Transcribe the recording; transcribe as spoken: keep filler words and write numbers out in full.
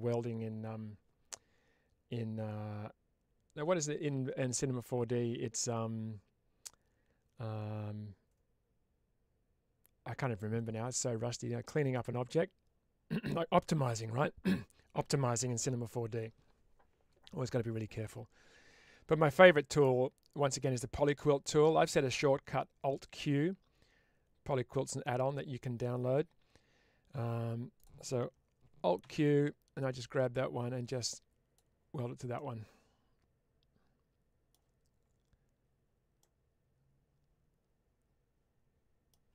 welding in um, in uh, what is it in in Cinema four D? It's um, um, I can't even remember now. It's so rusty. You know, cleaning up an object, like optimizing, right? Optimizing in Cinema four D. Always got to be really careful. But my favorite tool, once again, is the Polyquilt tool. I've set a shortcut Alt Q. Polyquilt's an add-on that you can download. Um, so Alt Q, and I just grab that one and just weld it to that one.